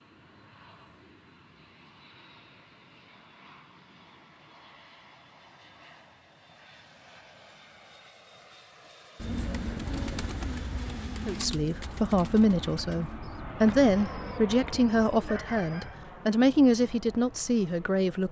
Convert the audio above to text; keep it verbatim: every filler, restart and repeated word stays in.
Coats leave for half a minute or so, and then, rejecting her offered hand, and making as if he did not see her grave look